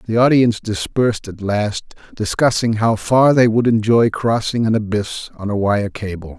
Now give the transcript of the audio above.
The audience dispersed at last, discussing how far they would enjoy crossing an abyss on a wire cable.